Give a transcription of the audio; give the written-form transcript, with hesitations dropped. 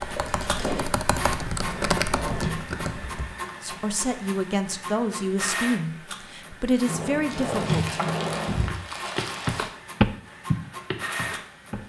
or set you against those you esteem, but it is very difficult.